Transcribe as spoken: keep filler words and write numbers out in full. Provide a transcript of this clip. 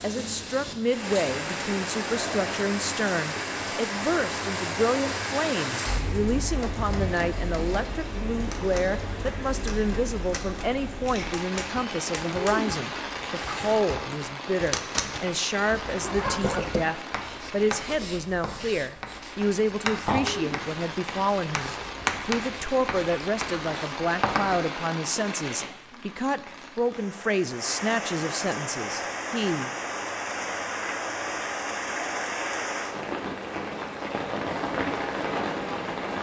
As it struck midway between superstructure and stern, it burst into brilliant flames, releasing upon the night an electric blue glare that must have been visible from any point within the compass of the horizon. The cold was bitter, and sharp as the teeth of death, but his head was now clear. He was able to appreciate what had befallen him. Through the torpor that rested like a black cloud upon his senses, he caught broken phrases, snatches of sentences. He...